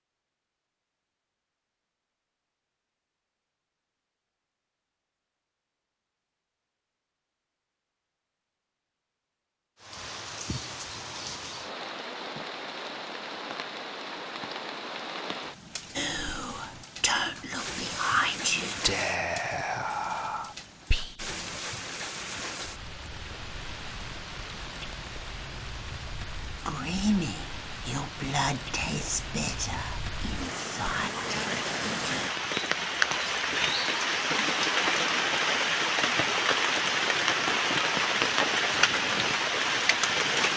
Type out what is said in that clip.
Don't look behind you, dare. Greenie, your blood tastes better inside.